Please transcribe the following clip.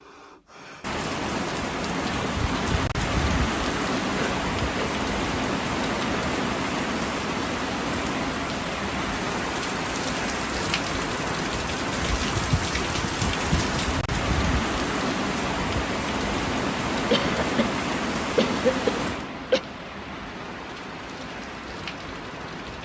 (no speech)